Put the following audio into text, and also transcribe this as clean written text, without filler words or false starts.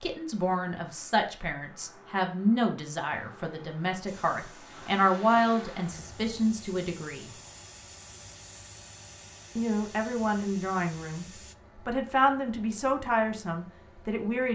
Kittens born of such parents have no desire for the domestic hearth, and are wild and suspicious to a degree. Everyone in the drawing room, but had found them to be so tiresome that it wearied